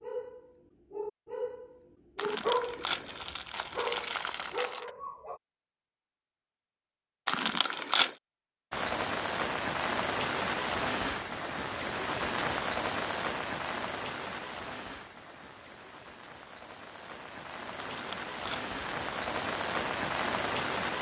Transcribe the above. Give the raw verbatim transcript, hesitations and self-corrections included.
(no speech)